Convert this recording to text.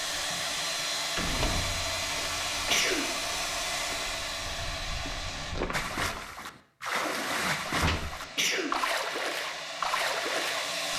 (no speech)